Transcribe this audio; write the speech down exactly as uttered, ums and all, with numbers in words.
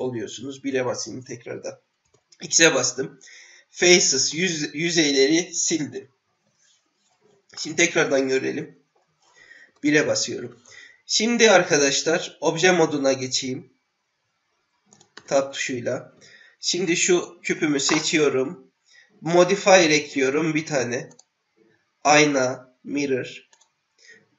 oluyorsunuz. bire basayım tekrardan. X'e bastım. Faces yüz, yüzeyleri sildim. Şimdi tekrardan görelim. bire basıyorum. Şimdi arkadaşlar obje moduna geçeyim. Tab tuşuyla. Şimdi şu küpümü seçiyorum. Modifier ekliyorum bir tane. Ayna, mirror.